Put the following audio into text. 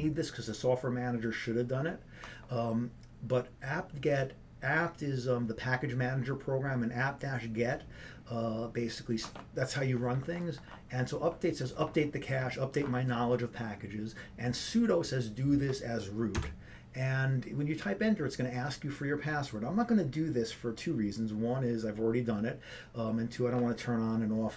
need this because the software manager should have done it. But apt-get, apt is the package manager program, and apt-get basically that's how you run things. And so update says update the cache, update my knowledge of packages, and sudo says do this as root. And when you type enter, it's going to ask you for your password. I'm not going to do this for two reasons. One is I've already done it, and two, I don't want to turn on and off